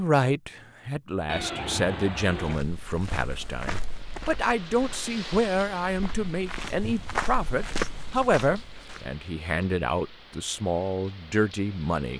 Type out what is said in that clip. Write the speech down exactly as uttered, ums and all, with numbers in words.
"Right, at last," said the gentleman from Palestine. "But I don't see where I am to make any profit. However," and he handed out the small, dirty money,